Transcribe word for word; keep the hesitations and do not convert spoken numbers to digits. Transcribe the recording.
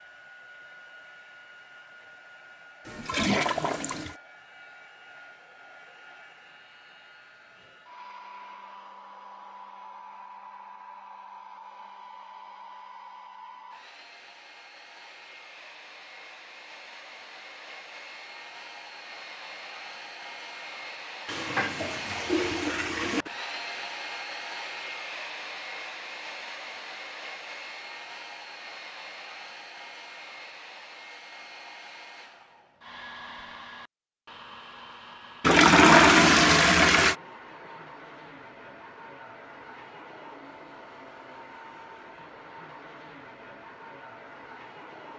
(no speech)